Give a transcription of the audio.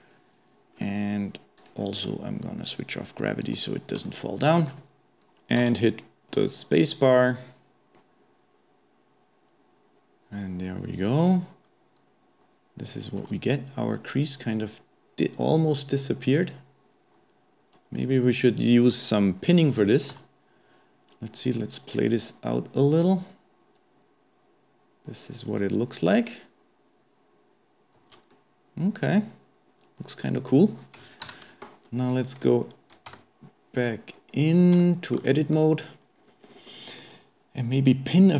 And also I'm gonna switch off gravity so it doesn't fall down, and hit the space bar. And there we go. This is what we get. Our crease kind of almost disappeared. Maybe we should use some pinning for this. Let's see, let's play this out a little. This is what it looks like. Okay, looks kind of cool. Now let's go back into edit mode and maybe pin a